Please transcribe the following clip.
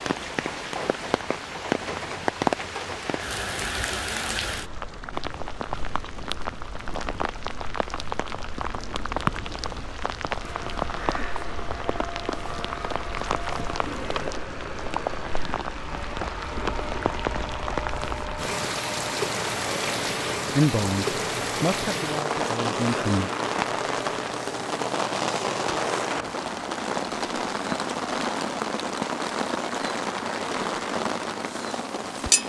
Inbound. Must have the